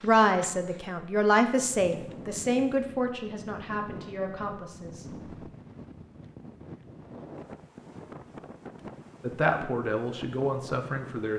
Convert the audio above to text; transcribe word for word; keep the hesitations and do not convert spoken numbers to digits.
"Rise," said the Count. "Your life is safe. The same good fortune has not happened to your accomplices." That that poor devil should go on suffering for their